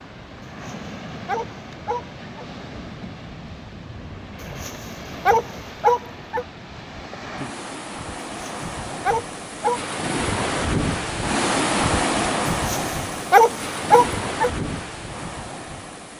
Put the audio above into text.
(no speech)